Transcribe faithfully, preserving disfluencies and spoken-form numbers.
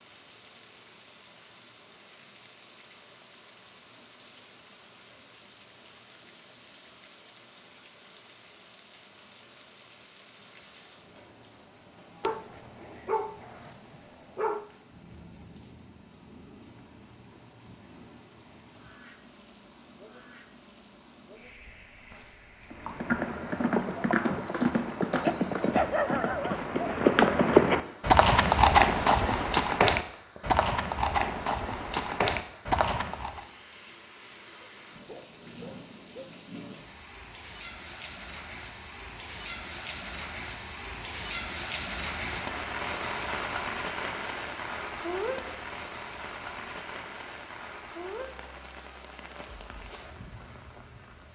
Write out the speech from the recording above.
(no speech)